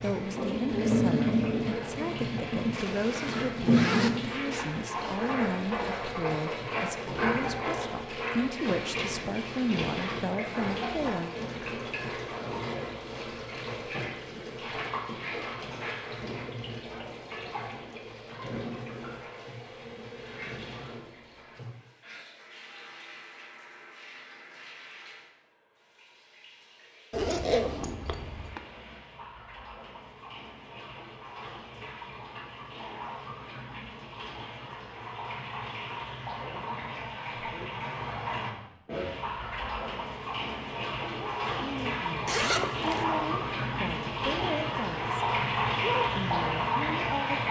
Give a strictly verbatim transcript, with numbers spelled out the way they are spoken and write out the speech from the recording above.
Though stayed in her cellar, inside the thicket the roses were blooming in thousands all around a pool as clear as crystal, into which the sparkling water fell from a pillar